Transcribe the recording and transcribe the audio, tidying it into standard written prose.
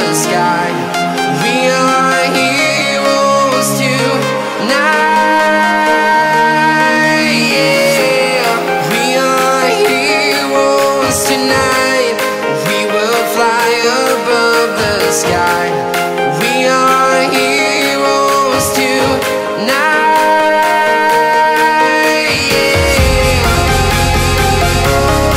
the sky. We are heroes tonight. Yeah, we are heroes tonight. We will fly above the sky. We are heroes tonight.